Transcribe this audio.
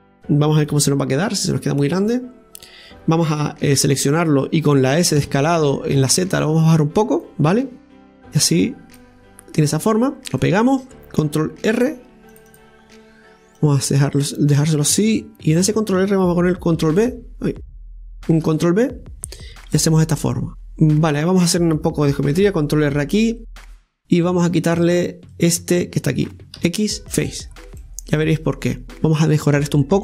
Vamos a ver cómo se nos va a quedar, si se nos queda muy grande. Vamos a seleccionarlo y con la S de escalado en la Z lo vamos a bajar un poco, ¿vale? Y así tiene esa forma. Lo pegamos, control R. Vamos a dejárselo así. Y en ese control R vamos a poner control B. Un control B. Y hacemos esta forma. Vale, vamos a hacer un poco de geometría. Control R aquí. Y vamos a quitarle este que está aquí. X Face. Ya veréis por qué. Vamos a mejorar esto un poco.